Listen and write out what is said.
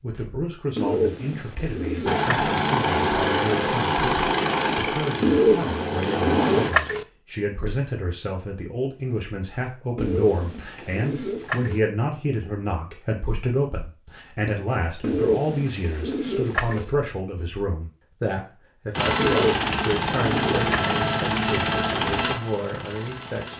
With the brusque resolve and intrepidity of effective seizure upon the rear front of the carriage was quiet, ready to move quickly. She had presented herself at the old Englishman's half open door, and, when he had not heeded her knock, had pushed it open, and at last, after all these years, stood upon the threshold of his room. That, if I could hope to return to the common prejudices of war on any section